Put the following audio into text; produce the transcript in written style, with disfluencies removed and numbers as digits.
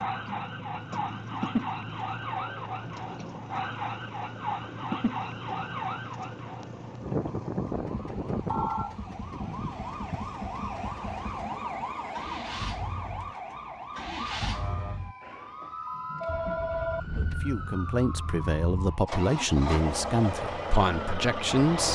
Few complaints prevail of the population being scanty. Upon projections,